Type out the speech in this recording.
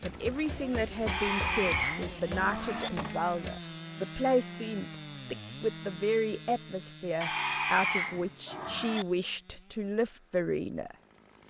but everything that had been said was benighted and vulgar. The place seemed thick with the very atmosphere out of which she wished to lift Verena.